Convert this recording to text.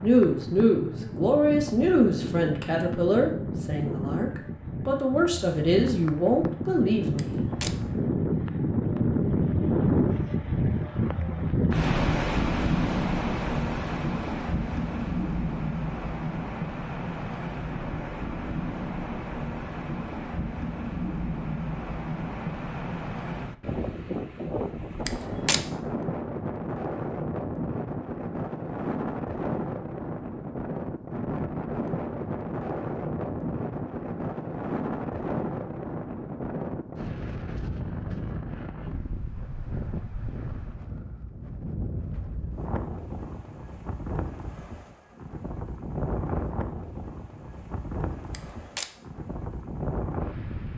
"News, news, glorious news, friend Caterpillar," sang the Lark. "But the worst of it is, you won't believe me."